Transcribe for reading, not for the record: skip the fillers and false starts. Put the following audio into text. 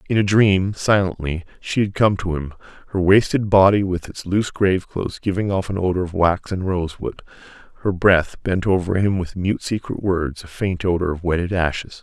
In a dream, silently, she had come to him, her wasted body with its loose grave clothes giving off an odor of wax and rosewood, her breath bent over him with mute secret words, a faint odor of wetted ashes.